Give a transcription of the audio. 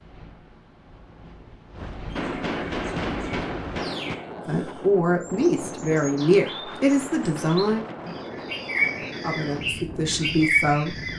Or at least very near. It is the design. I would think this should be so.